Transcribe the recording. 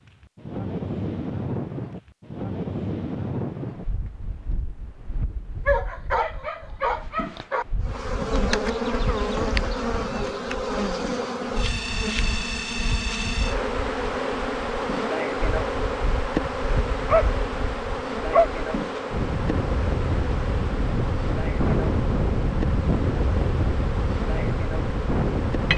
(no speech)